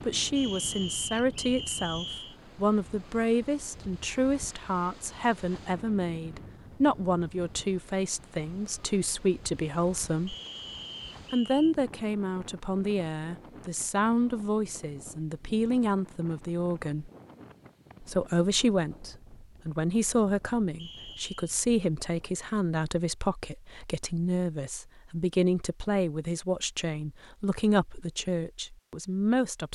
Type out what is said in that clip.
but she was sincerity itself, one of the bravest and truest hearts heaven ever made, not one of your two-faced things, too sweet to be wholesome. And then there came out upon the air the sound of voices and the pealing anthem of the organ. So over she went, and when he saw her coming, she could see him take his hand out of his pocket, getting nervous and beginning to play with his watch chain, looking up at the church. It was most